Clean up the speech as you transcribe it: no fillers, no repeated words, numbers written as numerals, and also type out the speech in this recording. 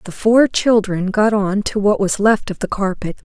The 4 children got on to what was left of the carpet.